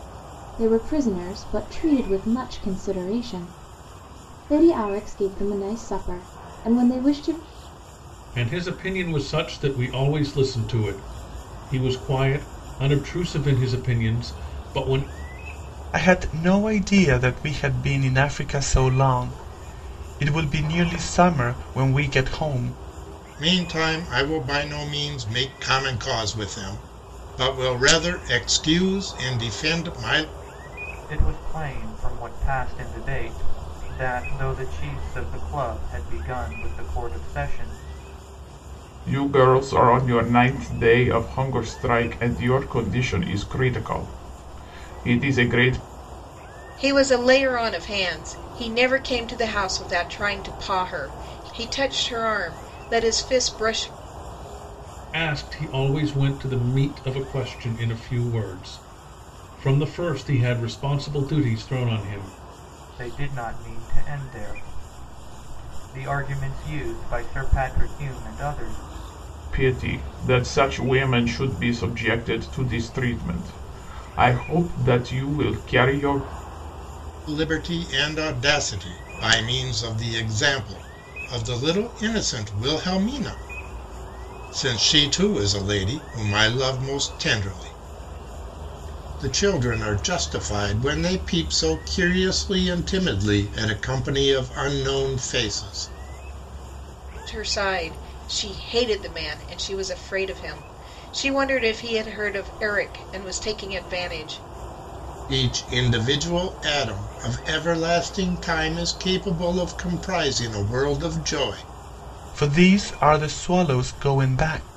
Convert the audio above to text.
They were prisoners, but treated with much consideration. Lady Aurex gave them a nice supper, and when they wished to... And his opinion was such that we always listened to it. He was quiet, unobtrusive in his opinions, but when... I had no idea that we had been in Africa so long. It will be nearly summer when we get home. Meantime, I will by no means make common cause with them, but will rather excuse and defend my... It was plain from what passed in debate that, though the chiefs of the club had begun with the Court of Session... You girls are on your 9th day of hunger strike and your condition is critical. It is a great... He was a layer-on of hands. He never came to the house without trying to paw her. He touched her arm, let his fist brush... Asked, he always went to the meat of a question in a few words. From the first he had responsible duties thrown on him. They did not mean to end there. The arguments used by Sir Patrick Hume and others... Pity that such women should be subjected to this treatment. I hope that you will carry your... liberty and audacity by means of the example of the little innocent Wilhelmina, since she too is a lady whom I love most tenderly. The children are justified when they peep so curiously and timidly at a company of unknown faces. At her side, she hated the man, and she was afraid of him. She wondered if he had heard of Eric and was taking advantage. Each individual atom of everlasting time is capable of comprising a world of joy. For these are the swallows going back.